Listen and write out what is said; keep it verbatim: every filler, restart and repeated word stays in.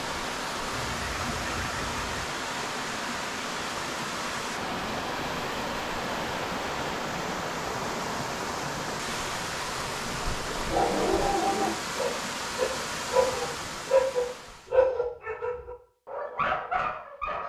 (no speech)